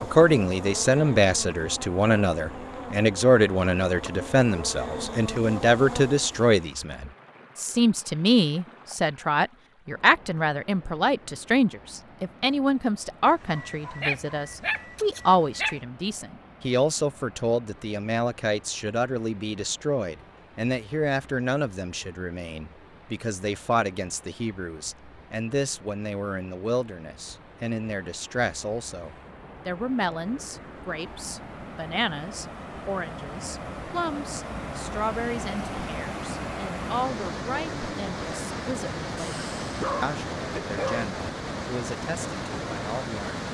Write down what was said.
Accordingly, they sent ambassadors to one another, and exhorted one another to defend themselves, and to endeavor to destroy these men. "Seems to me," said Trot, "you're acting rather impolite to strangers. If anyone comes to our country to visit us, we always treat him decent." He also foretold that the Amalekites should utterly be destroyed, and that hereafter none of them should remain, because they fought against the Hebrews, and this when they were in the wilderness, and in their distress also. There were melons, grapes, bananas, oranges, plums, strawberries, and pears, and all were ripe and exquisitely flavored. Joshua, their general, who was attested to by all the army,